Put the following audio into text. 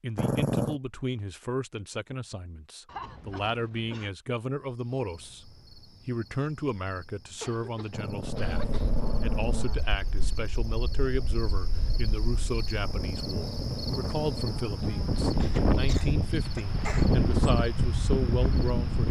in the interval between his first and second assignments, the latter being as governor of the Moros, he returned to America to serve on the general staff and also to act as special military observer in the Russo-Japanese War. Recalled from Philippines in 1915, and besides was so well grown for